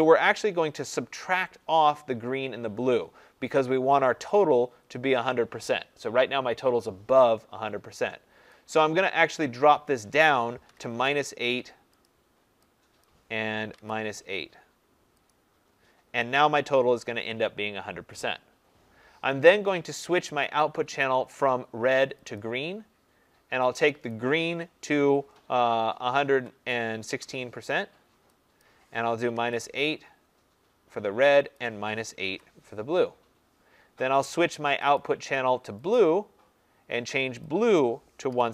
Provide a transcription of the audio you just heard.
we're actually going to subtract off the green and the blue because we want our total to be 100%. So right now my total is above 100%. So I'm going to actually drop this down to -8 and -8. And now my total is going to end up being 100%. I'm then going to switch my output channel from red to green, and I'll take the green to 116%, and I'll do -8 for the red and -8 for the blue. Then I'll switch my output channel to blue and change blue to 116%.